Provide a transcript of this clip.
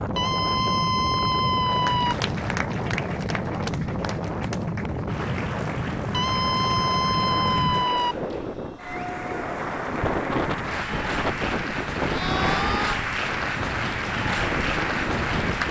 (no speech)